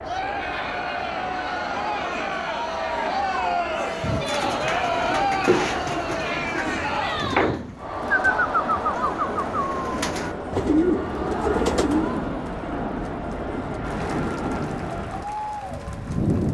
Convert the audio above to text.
(no speech)